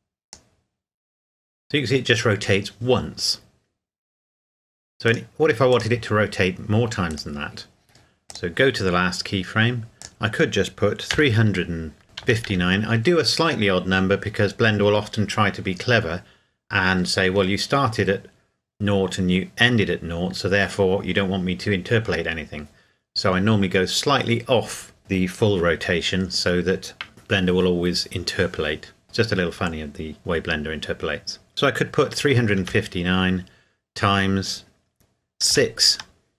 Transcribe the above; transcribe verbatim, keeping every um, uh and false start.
So you can see it just rotates once. So what if I wanted it to rotate more times than that? So go to the last keyframe. I could just put three hundred fifty-nine. I do a slightly odd number because Blender will often try to be clever and say, well, you started at naught and you ended at naught, so therefore you don't want me to interpolate anything. So I normally go slightly off the full rotation so that Blender will always interpolate. It's just a little funny of the way Blender interpolates. So I could put three hundred fifty-nine times six